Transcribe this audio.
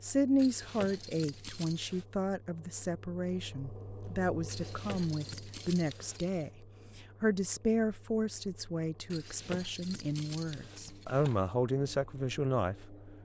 Sydney's heart ached when she thought of the separation that was to come with the next day. Her despair forced its way to expression in words. Omar holding the sacrificial knife?